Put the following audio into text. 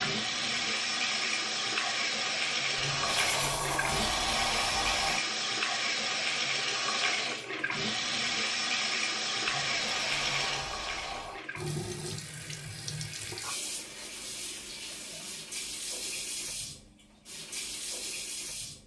(no speech)